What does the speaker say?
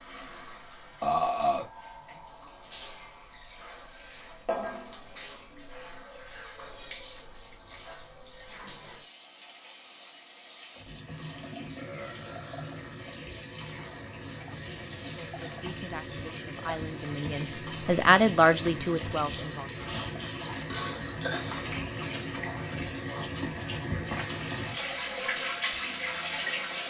Uh, With recent acquisition of island dominions has added largely to its wealth and volume.